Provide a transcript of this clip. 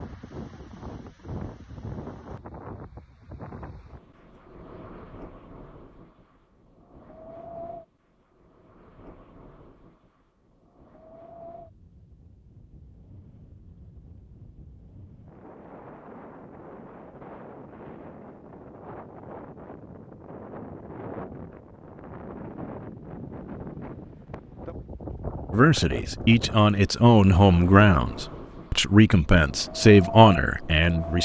Universities, each on its own home grounds, which recompense, save honor, and